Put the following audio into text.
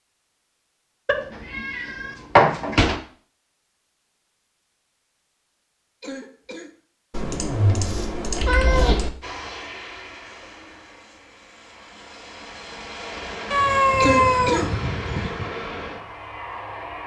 (no speech)